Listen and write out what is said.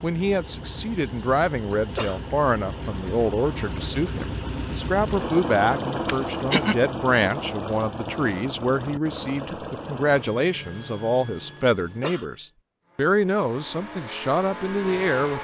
When he had succeeded in driving Redtail far enough from the Old Orchard to suit him, Scrapper flew back and perched on a dead branch of one of the trees, where he received the congratulations of all his feathered neighbors. Jerry knows something shot up into the air with